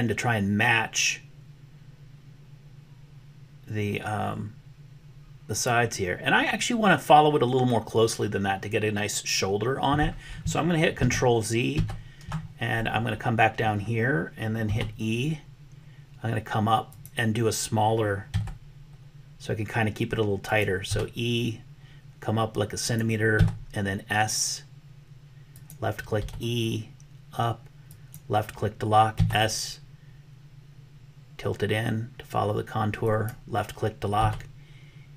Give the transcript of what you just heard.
and to try and match the sides here. And I actually want to follow it a little more closely than that to get a nice shoulder on it. So I'm going to hit Control Z, and I'm going to come back down here and then hit E. I'm going to come up and do a smaller, so I can kind of keep it a little tighter. So E, come up like a centimeter, and then S, left click E, up, left click to lock, S, tilt it in to follow the contour, left click to lock,